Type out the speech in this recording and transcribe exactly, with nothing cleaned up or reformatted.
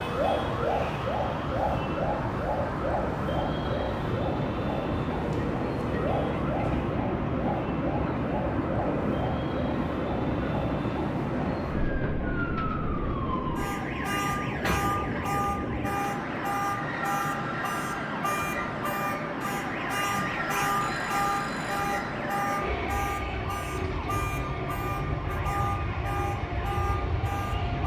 (no speech)